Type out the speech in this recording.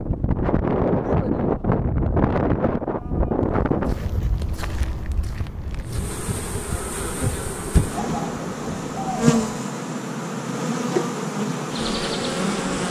(no speech)